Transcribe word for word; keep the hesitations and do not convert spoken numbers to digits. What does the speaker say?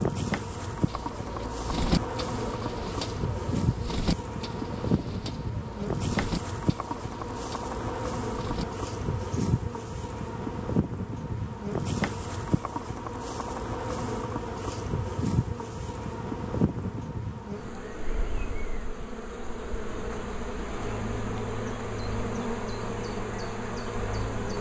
(no speech)